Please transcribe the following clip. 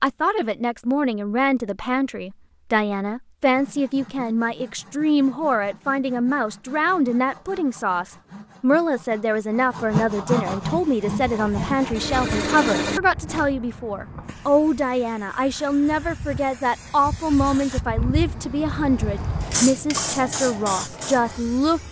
I thought of it next morning and ran to the pantry. Diana, fancy if you can my extreme horror at finding a mouse drowned in that pudding sauce. Marilla said there was enough for another dinner and told me to set it on the pantry shelf and cover it. I forgot to tell you before. Oh, Diana, I shall never forget that awful moment if I live to be 100. Mrs. Chester Ross just looked